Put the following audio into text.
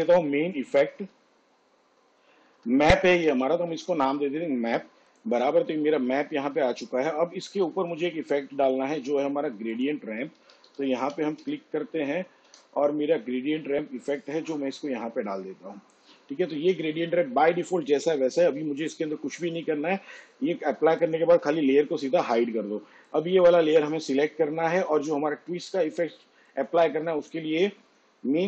देता हूँ main effect map है ये हमारा, तो हम इसको नाम दे देंगे मैप बराबर। तो मेरा मैप यहाँ पे आ चुका है। अब इसके ऊपर मुझे एक इफेक्ट डालना है जो है हमारा ग्रेडियंट रैंप। तो यहाँ पे हम क्लिक करते हैं और मेरा ग्रेडियंट रैंप इफेक्ट है जो मैं इसको यहाँ पे डाल देता हूँ। ठीक है, तो ये ग्रेडियंट रैंप बाय डिफॉल्ट जैसा है वैसा है। अभी मुझे इसके अंदर कुछ भी नहीं करना है। ये अप्लाई करने के बाद खाली लेयर को सीधा हाइड कर दो। अब ये वाला लेयर हमें सिलेक्ट करना है और जो हमारा ट्विस्ट का इफेक्ट अप्लाई करना है उसके लिए मेन